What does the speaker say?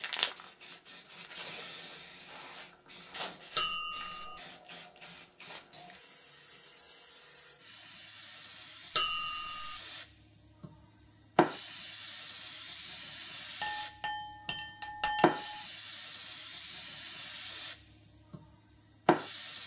(no speech)